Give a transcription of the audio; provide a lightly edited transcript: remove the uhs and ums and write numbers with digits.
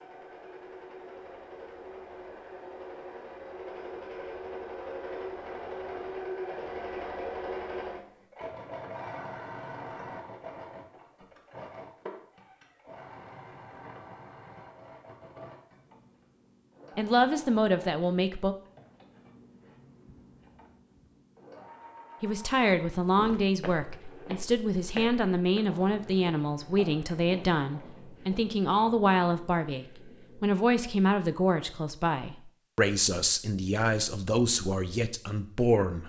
And love is the motive that will make both. He was tired with a long day's work, and stood with his hand on the mane of one of the animals, waiting till they had done, and thinking all the while of Barbaik, when a voice came out of the gorge close by. Praise us in the eyes of those who are yet unborn.